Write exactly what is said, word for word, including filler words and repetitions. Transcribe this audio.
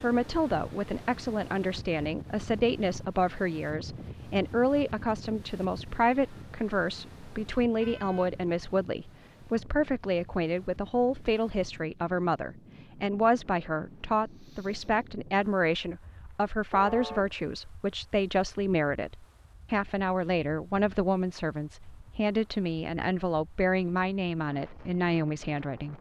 For Matilda, with an excellent understanding, a sedateness above her years, and early accustomed to the most private converse between Lady Elmwood and Miss Woodley, was perfectly acquainted with the whole fatal history of her mother, and was by her taught the respect and admiration of her father's virtues which they justly merited. Half an hour later, one of the woman servants handed to me an envelope bearing my name on it in Naomi's handwriting.